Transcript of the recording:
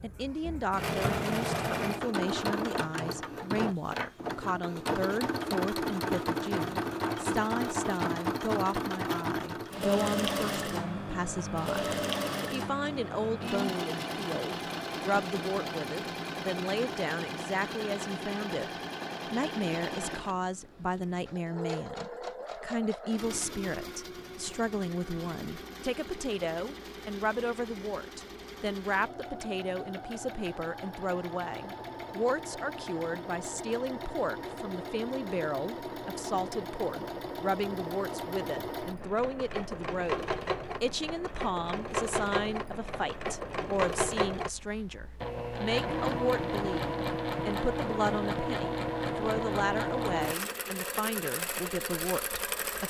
An Indian doctor used for inflammation of the eyes rainwater caught on the 3rd, 4th, and 5th of June. Sty, sty, go off my eye, go on the first one, passes by. If you find an old bone in the field, rub the wart with it, then lay it down exactly as you found it. Nightmare is caused by the nightmare man, a kind of evil spirit, struggling with one. Take a potato and rub it over the wart. Then wrap the potato in a piece of paper and throw it away. Warts are cured by stealing pork from the family barrel of salted pork, rubbing the warts with it, and throwing it into the road. Itching in the palm is a sign of a fight or of seeing a stranger. Make a wart bleed and put the blood on a penny. Throw the latter away and the finder will get the wart. A